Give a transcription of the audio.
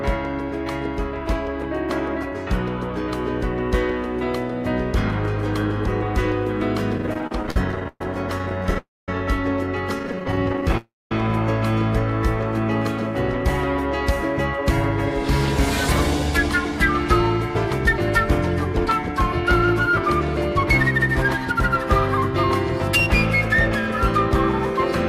(no speech)